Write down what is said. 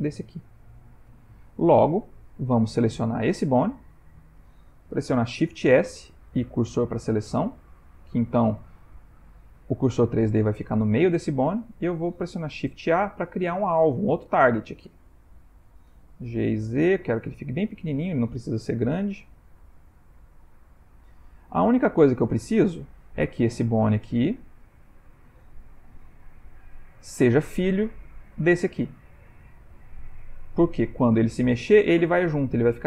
desse aqui. Logo, vamos selecionar esse bond, pressionar Shift S e cursor para seleção, que então o cursor 3D vai ficar no meio desse bond, e eu vou pressionar Shift A para criar um alvo, um outro target aqui. G e Z, quero que ele fique bem pequenininho, ele não precisa ser grande. A única coisa que eu preciso é que esse bond aqui seja filho desse aqui. Porque quando ele se mexer, ele vai junto, ele vai ficar